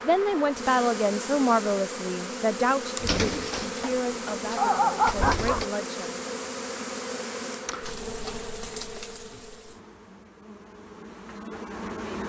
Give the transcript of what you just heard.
Then they went to battle again so marvelously that Doubt the heroes of that battle was great bloodshed.